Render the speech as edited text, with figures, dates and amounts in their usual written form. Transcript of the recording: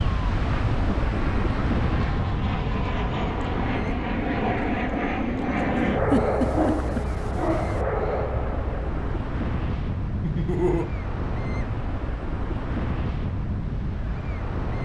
(no speech)